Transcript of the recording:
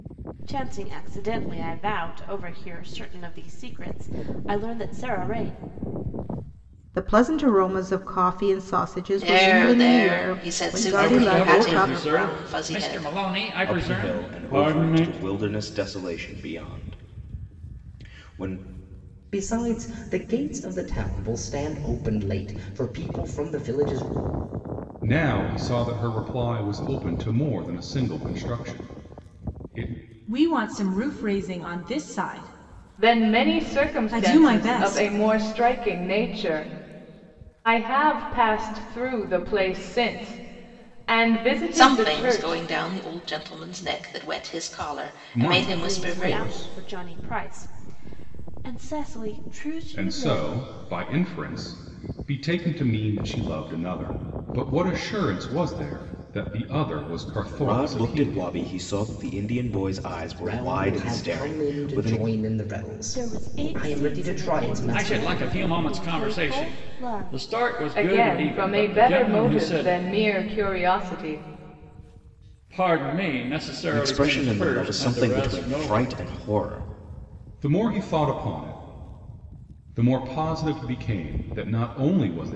Chancing accidentally, I vow, to overhear certain of these secrets, I learned that Sara Ray... The pleasant aromas of coffee and sausages were in the air he said when Gardy Love woke up. Mr. Maloney, I presume. Up the hill and over into wilderness desolation beyond. Besides, the gates of the town will stand open late for people from the villages. Now he saw that her reply was open to more than a single construction. We want some roof raising on this side. Then many circumstances of a more striking nature. I have passed through the place since, and visited the church. Was going down the old gentleman's neck that wet his collar, and made him whisper very loud for Johnny Price. And Cecily, true to and so, by inference, be taken to mean that she loved another. But what assurance was there that the other was Carthoris? Rod looked at Wabi. He saw that the Indian boy's eyes were wide and staring. With join in the revels. I am ready to try it. I should like a few moments' conversation. The start was good. Again, from a better motive than mere curiosity. Pardon me, necessarily. The expression in there was something between fright and horror. The more he thought upon it, the more positive it became that not only was it